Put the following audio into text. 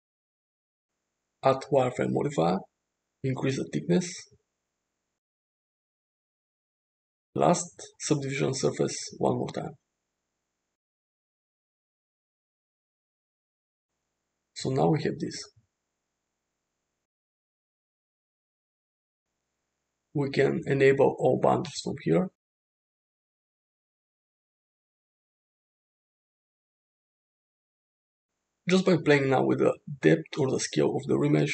Add wireframe modifier, increase the thickness. Last, subdivision surface one more time. So now we have this. We can enable all boundaries from here. Just by playing now with the depth or the scale of the remesh,